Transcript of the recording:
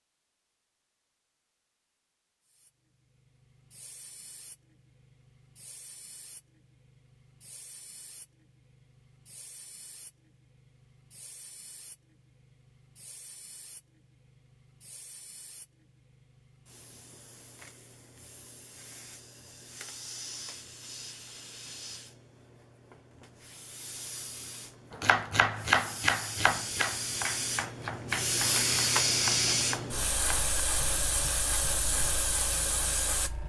(no speech)